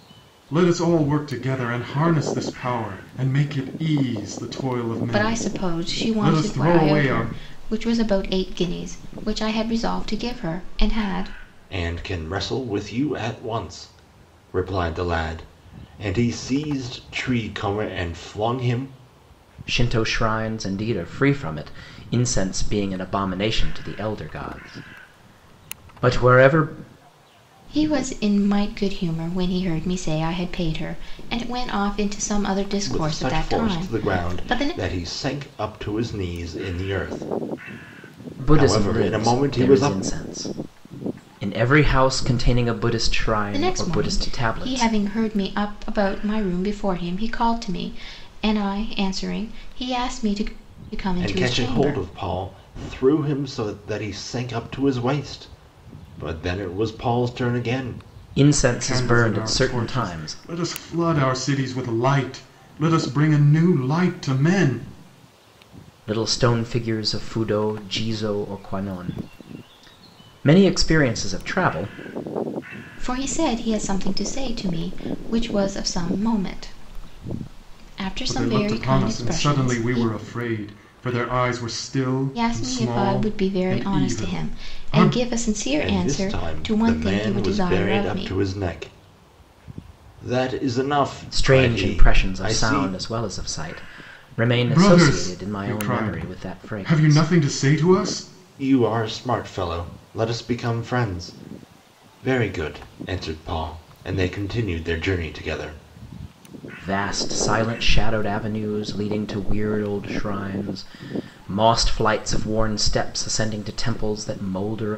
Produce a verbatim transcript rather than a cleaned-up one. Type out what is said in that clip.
Let us all work together and harness this power, and make it ease the toil of men. But I suppose she wanted Let us throw what I away owed her, our... which was about eight guineas, which I had resolved to give her, and had. And can wrestle with you at once, replied the lad, and he seized Tree Comber and flung him. Shinto shrines indeed are free from it, incense being an abomination to the elder gods. But wherever... He was in might good humour when he heard me say I had paid her, and it went off into some other discourse at that time. With such force to the ground but then... that he sank up to his knees in the earth. Buddhism However, lives, in a moment he was up. Incense. In every house containing a Buddhist shrine or morning, Buddhist tablets. He having heard me up about my room before him, he called to me, and I, answering, he asked me to, to come into his chamber. And catching hold of Paul, threw him so that he sank up to his waist. But then it was Paul's turn again. Incense is burned at certain torches. times. Let us flood our cities with light. Let us bring a new light to men. Little stone figures of Fudo, Jizo, or Kwannon. Many experiences of travel. For he said he had something to say to me, which was of some moment. After but some they very kind us, expressions, and suddenly we he, were afraid, for their eyes were still He asked me small if I would be very honest evil. to him, and huh? give a sincere and answer time, to one thing he would desire of up me. To his neck. That is enough. Strange impressions of I sound see. as well as of sight remain Brothers, associated in my own cried. memory with that fragrance. Have you nothing to say to us? You are a smart fellow. Let us become friends. Very good, answered Paul, and they continued their journey together. Vast, silent, shadowed avenues leading to weird old shrines, mossed flights of worn steps ascending to temples that moulder